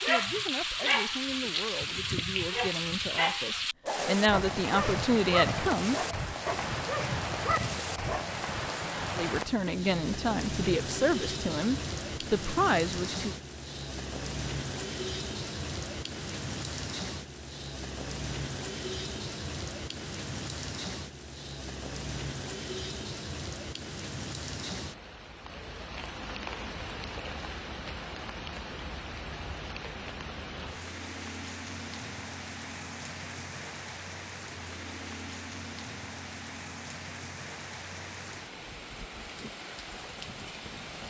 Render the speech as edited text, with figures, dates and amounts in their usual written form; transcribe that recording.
He had given up everything in the world with the view of getting into office, and now that the opportunity had come, they return again in time to be of service to him. The prize was to